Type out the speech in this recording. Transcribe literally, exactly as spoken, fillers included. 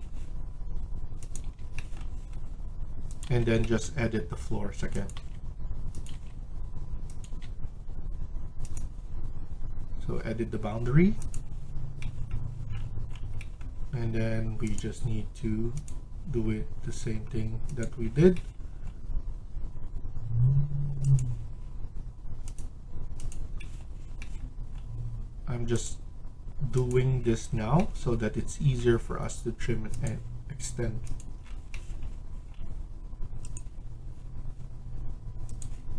And then just edit the floors again. So edit the boundary. And then we just need to do it the same thing that we did. I'm just doing this now so that it's easier for us to trim and extend.